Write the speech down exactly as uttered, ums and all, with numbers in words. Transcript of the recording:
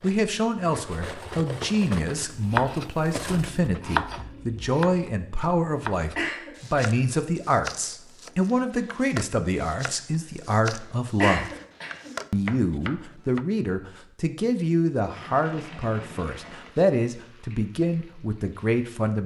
We have shown elsewhere how genius multiplies to infinity the joy and power of life by means of the arts. And one of the greatest of the arts is the art of love. You, the reader, to give you the hardest part first, that is, to begin with the great fundamental